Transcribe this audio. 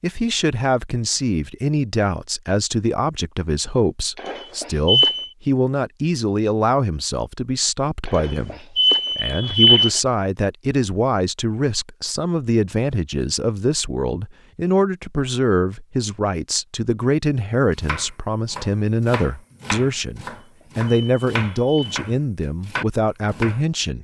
If he should have conceived any doubts as to the object of his hopes, still he will not easily allow himself to be stopped by them, and he will decide that it is wise to risk some of the advantages of this world in order to preserve his rights to the great inheritance promised him in another. Exertion, and they never indulge in them without apprehension.